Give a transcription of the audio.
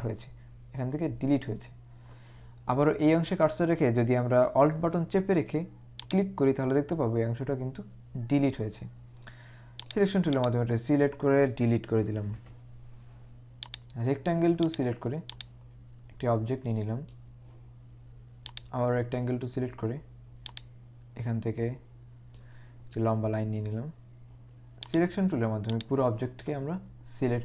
হয়েছে, এখান থেকে ডিলিট হয়েছে। আবারও এই অংশে কার্সর রেখে যদি আমরা অল্ট বাটন চেপে রেখে ক্লিক করি তাহলে দেখতে পাবো এই অংশটা কিন্তু ডিলিট হয়েছে। সিলেকশন টুলের মাধ্যমে এটা সিলেক্ট করে ডিলিট করে দিলাম। রেক্ট্যাঙ্গেল টুল সিলেক্ট করে একটি অবজেক্ট নিয়ে নিলাম। আবার রেক্ট্যাঙ্গেল টুল সিলেক্ট করে এখান থেকে একটি লম্বা লাইন নিয়ে নিলাম। সিলেকশন টুলের মাধ্যমে পুরো অবজেক্টকে আমরা সিলেক্ট